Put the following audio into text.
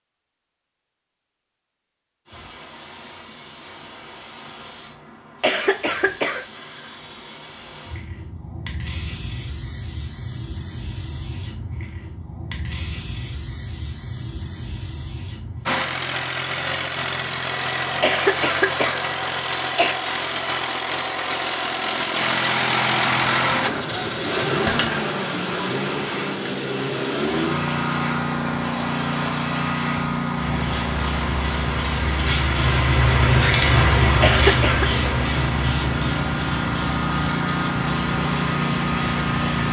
(no speech)